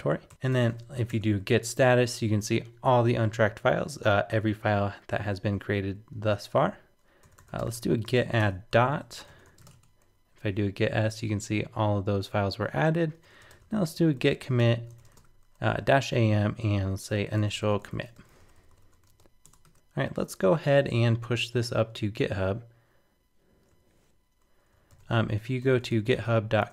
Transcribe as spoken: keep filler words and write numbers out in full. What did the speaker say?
repository. And then if you do git status, you can see all the untracked files, uh, every file that has been created thus far. Uh, let's do a git add dot. If I do a git s, you can see all of those files were added. Now let's do a git commit uh, dash am and let's say initial commit. All right, let's go ahead and push this up to GitHub. Um, if you go to github dot